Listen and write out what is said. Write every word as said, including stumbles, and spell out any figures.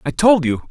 I told you,